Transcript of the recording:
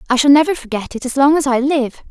I shall never forget it as long as I live.